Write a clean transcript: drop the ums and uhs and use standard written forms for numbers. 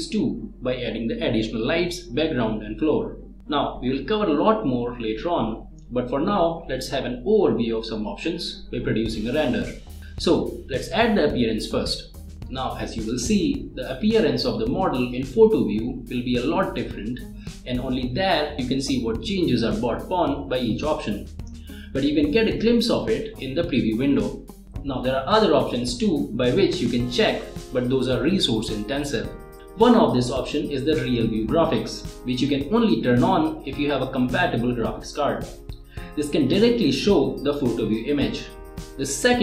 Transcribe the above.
2 by adding the additional lights, background and floor. Now we will cover a lot more later on, but for now let's have an overview of some options by producing a render. So let's add the appearance first. Now as you will see, the appearance of the model in photo view will be a lot different, and only there you can see what changes are brought upon by each option. But you can get a glimpse of it in the preview window. Now there are other options too by which you can check, but those are resource intensive. One of this option is the real view graphics, which you can only turn on if you have a compatible graphics card. This can directly show the photo view image. The second